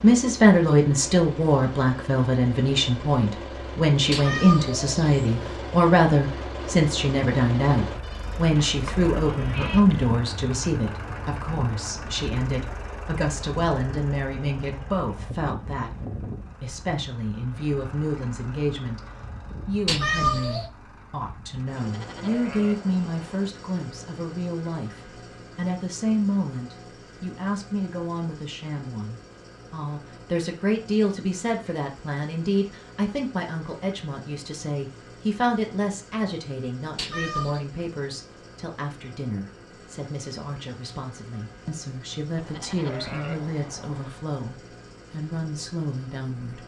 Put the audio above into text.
Mrs. van der Luyden still wore black velvet and Venetian point when she went into society, or rather, since she never dined out, when she threw open her own doors to receive it. Of course, she ended. Augusta Welland and Mary Mingott both felt that, especially in view of Newland's engagement. You and Henry ought to know. You gave me my first glimpse of a real life, and at the same moment, you asked me to go on with a sham one. Oh, there's a great deal to be said for that plan. Indeed, I think my Uncle Edgemont used to say he found it less agitating not to read the morning papers till after dinner, said Mrs. Archer responsively. And so she let the tears on her lids overflow and run slowly downward.